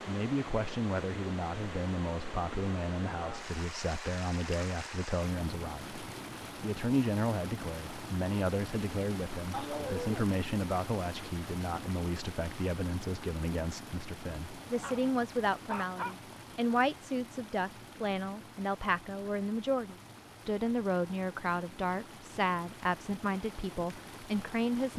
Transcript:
It may be a question whether he would not have been the most popular man in the House could he have sat there on the day after the telegrams arrived. The Attorney General had declared, many others had declared with him, that this information about the latchkey did not in the least affect the evidence as given against Mr. Finn. The sitting was without formality, and white suits of duck, flannel, and alpaca were in the majority. Stood in the road near a crowd of dark, sad, absent-minded people, and craned his